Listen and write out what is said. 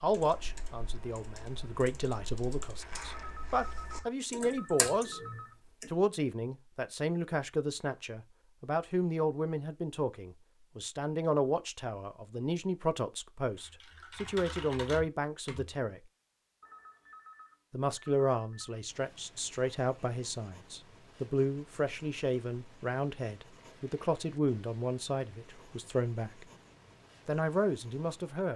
"I'll watch," answered the old man, to the great delight of all the Cossacks. "But have you seen any boars?" Towards evening, that same Lukashka the Snatcher, about whom the old women had been talking, was standing on a watchtower of the Nizhny Prototsk post, situated on the very banks of the Terek. The muscular arms lay stretched straight out by his sides. The blue, freshly shaven, round head, with the clotted wound on one side of it, was thrown back. "Then I rose, and he must have heard,"